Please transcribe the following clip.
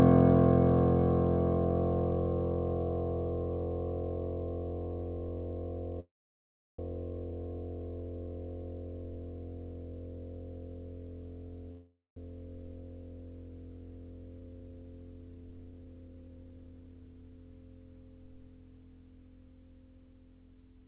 (no speech)